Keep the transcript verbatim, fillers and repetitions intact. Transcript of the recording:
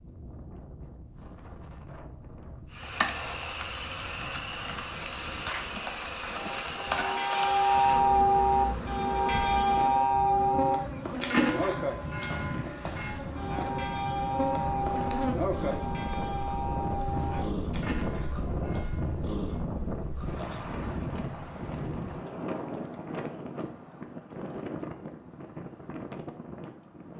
(no speech)